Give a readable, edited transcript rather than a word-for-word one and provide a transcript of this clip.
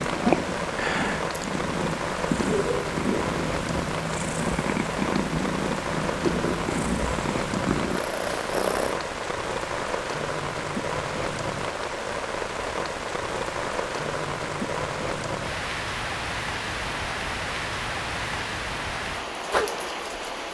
(no speech)